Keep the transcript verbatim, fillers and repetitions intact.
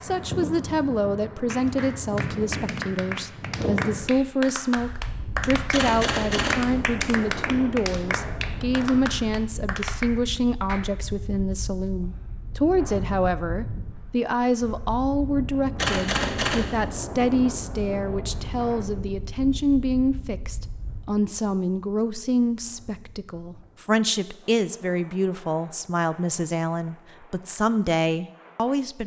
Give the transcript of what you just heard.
Such was the tableau that presented itself to the spectators, as the sulphurous smoke, drifted out by the current between the two doors, gave them a chance of distinguishing objects within the saloon. Towards it, however, the eyes of all were directed with that steady stare which tells of the attention being fixed on some engrossing spectacle. "Friendship is very beautiful," smiled Missus Allen, "but some day—always been